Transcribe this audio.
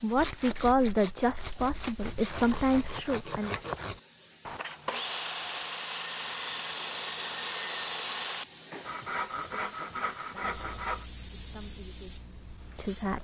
What we call the just possible is sometimes true, and with some irritation to that.